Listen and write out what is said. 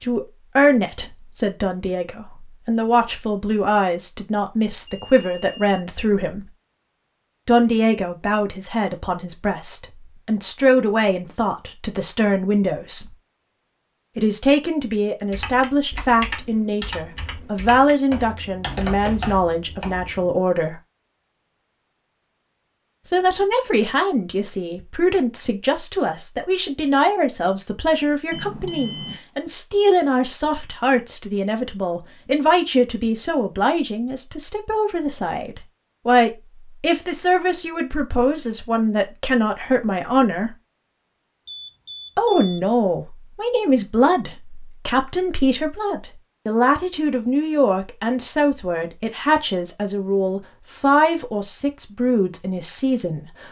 "To earn it," said Don Diego, and the watchful blue eyes did not miss the quiver that ran through him. Don Diego bowed his head upon his breast, and strode away in thought to the stern windows. "It is taken to be an established fact in nature, a valid induction from man's knowledge of natural order." "So that on every hand, you see, prudence suggests to us that we should deny ourselves the pleasure of your company, and steel in our soft hearts to the inevitable, invite you to be so obliging as to step over the side." "Why, if the service you would propose is one that cannot hurt my honour—" "Oh, no. My name is Blood, Captain Peter Blood. The latitude of New York and southward it hatches, as a rule, 5 or 6 broods in a season,